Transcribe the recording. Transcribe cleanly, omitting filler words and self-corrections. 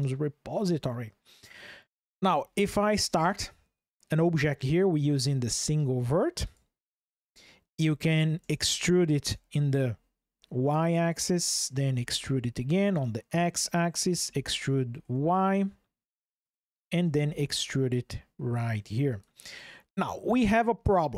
repository. Now, if I start an object here, we're using the single vert. You can extrude it in the y-axis, then extrude it again on the x-axis, extrude y, and then extrude it right here. Now, we have a problem.